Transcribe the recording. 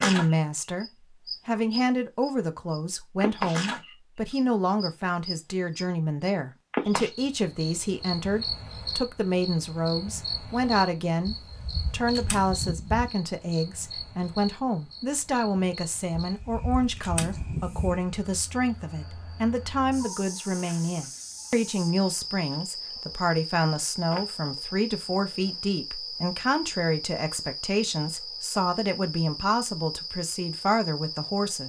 And the master, having handed over the clothes, went home, but he no longer found his dear journeyman there. Into each of these he entered, took the maiden's robes, went out again, turned the palaces back into eggs, and went home. This dye will make a salmon or orange color according to the strength of it and the time the goods remain in. Reaching Mule Springs, the party found the snow from 3 to 4 feet deep, and contrary to expectations, saw that it would be impossible to proceed farther with the horses.